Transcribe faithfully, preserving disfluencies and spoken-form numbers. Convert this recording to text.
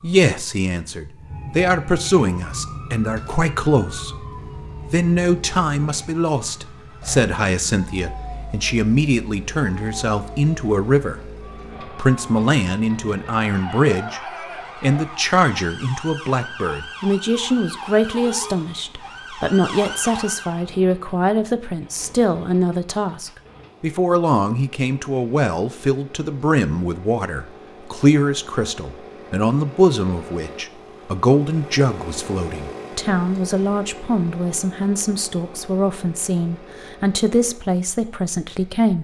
"Yes," he answered. "They are pursuing us and are quite close." "Then no time must be lost," said Hyacinthia, and she immediately turned herself into a river, Prince Milan into an iron bridge, and the charger into a blackbird. The magician was greatly astonished, but not yet satisfied. He required of the prince still another task. Before long he came to a well filled to the brim with water, clear as crystal, and on the bosom of which a golden jug was floating. Town was a large pond where some handsome storks were often seen, and to this place they presently came.